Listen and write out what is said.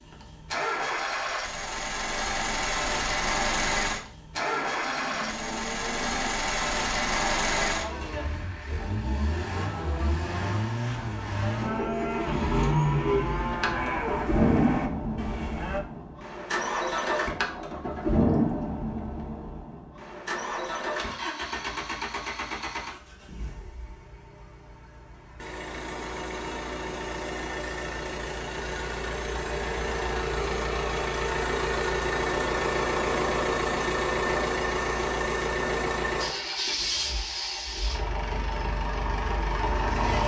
(no speech)